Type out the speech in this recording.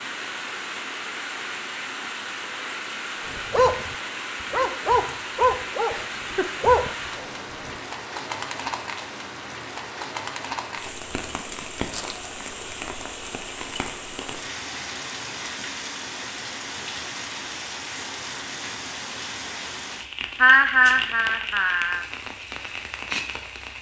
Ha ha ha ha.